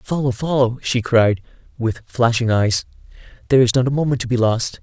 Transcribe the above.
"Follow, follow," she cried, with flashing eyes. "There is not a moment to be lost.